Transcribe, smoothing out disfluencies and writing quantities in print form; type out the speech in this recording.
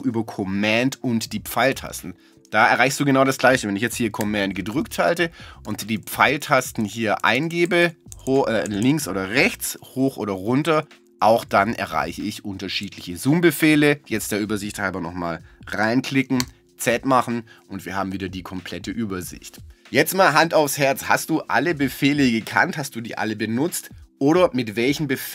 über Command und die Pfeiltasten. Da erreichst du genau das Gleiche. Wenn ich jetzt hier Command gedrückt halte und die Pfeiltasten hier eingebe, links oder rechts, hoch oder runter, auch dann erreiche ich unterschiedliche Zoom-Befehle. Jetzt der Übersicht halber nochmal reinklicken, Z machen und wir haben wieder die komplette Übersicht. Jetzt mal Hand aufs Herz, hast du alle Befehle gekannt? Hast du die alle benutzt? Oder mit welchen Befehlen